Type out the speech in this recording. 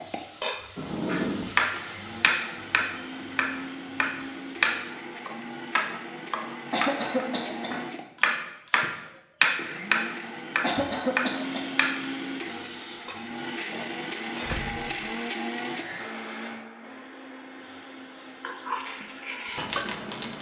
(no speech)